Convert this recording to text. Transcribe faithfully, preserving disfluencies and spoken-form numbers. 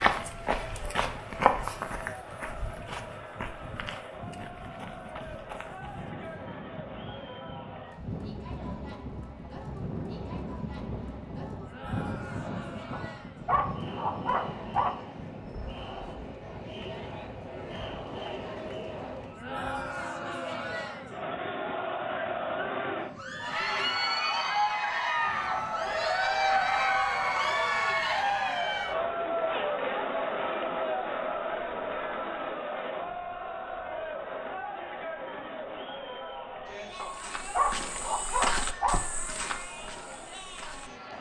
(no speech)